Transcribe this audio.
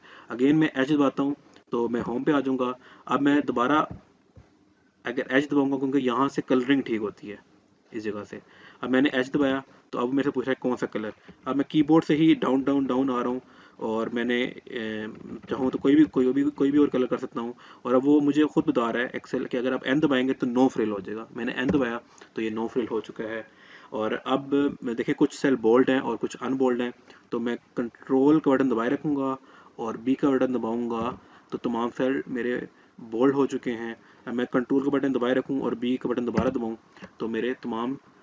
Again मैं H दबाता हूँ तो मैं होम पे आ जाऊँगा। अब मैं दोबारा अगर H दबाऊँगा क्योंकि यहाँ से कलरिंग ठीक होती है इस जगह से। अब मैंने H दबाया तो अब मेरे से पूछ रहा है कौन सा कलर। अब मैं कीबोर्ड से ही डाउन डाउन डाउन आ रहा हूँ और मैंने चाहूँ तो कोई भी और कलर कर सकता हूँ। और अब वो मुझे खुद बता रहा है एक्सेल कि अगर आप N दबाएंगे तो नो फ्रिल हो जाएगा। मैंने N दबाया तो ये नो फ्रिल हो चुका है। और अब देखें कुछ सेल बोल्ड हैं और कुछ अनबोल्ड हैं, तो मैं कंट्रोल का बटन दबाए रखूँगा और B का बटन दबाऊँगा तो तमाम सेल मेरे बोल्ड हो चुके हैं। मैं कंट्रोल का बटन दबाए रखूँ और B का बटन दोबारा दबाऊँ तो मेरे तमाम